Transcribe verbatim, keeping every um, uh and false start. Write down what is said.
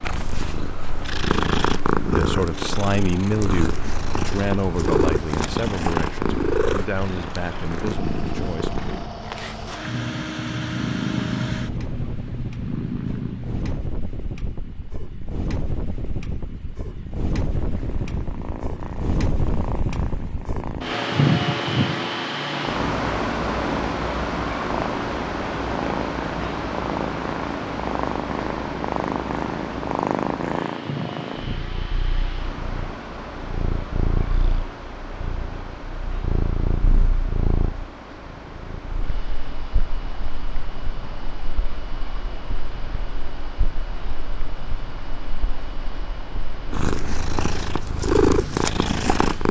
The sort of slimy mildew which ran over Golightly in several directions, and down his back and bosom to the joist.